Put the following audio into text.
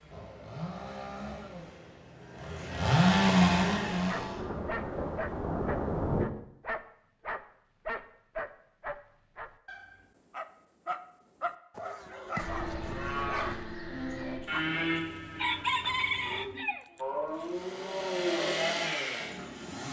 (no speech)